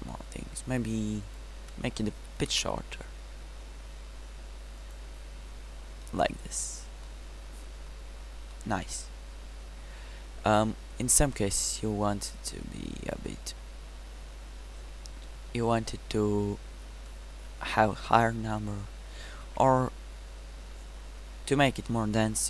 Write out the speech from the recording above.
more things. Maybe making the pitch shorter. Like this. Nice. In some cases you want it to be a bit, you want it to have higher number, or to make it more dense